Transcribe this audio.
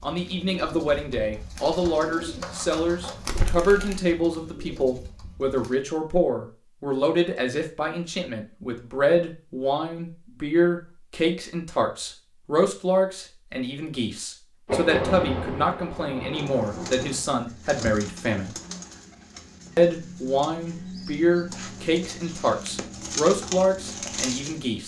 On the evening of the wedding day, all the larders, cellars, cupboards, and tables of the people, whether rich or poor, were loaded as if by enchantment with bread, wine, beer, cakes, and tarts, roast larks, and even geese, so that Tubby could not complain any more that his son had married famine. Bread, wine, beer, cakes, and tarts, roast larks, and even geese.